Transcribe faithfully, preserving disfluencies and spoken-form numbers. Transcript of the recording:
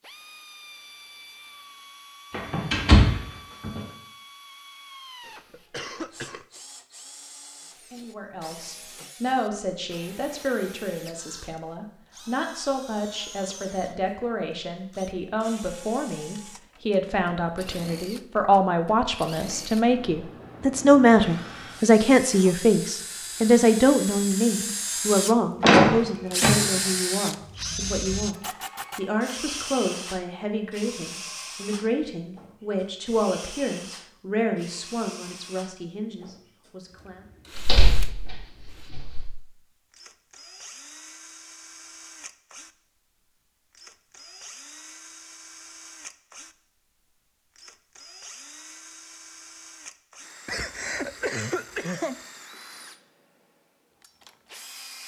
Anywhere else? No, said she. That's very true, Missus Pamela. Not so much as for that declaration that he owned before me. He had found opportunity, for all my watchfulness, to make you. That's no matter, as I can't see your face, and as I don't know your name. You are wrong in supposing that I don't know who you are and what you want. The arch was closed by a heavy grating, and the grating, which, to all appearance, rarely swung on its rusty hinges, was clamped.